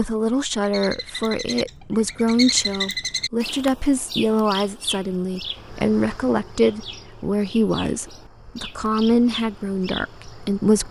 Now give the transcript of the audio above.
with a little shudder, for it was growing chill, lifted up his yellow eyes suddenly, and recollected where he was. The common had grown dark, and was